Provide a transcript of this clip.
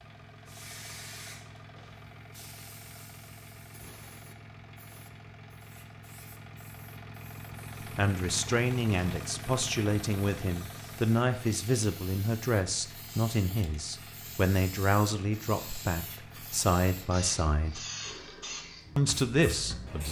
And restraining and expostulating with him, the knife is visible in her dress, not in his, when they drowsily drop back, side by side. Comes to this, observes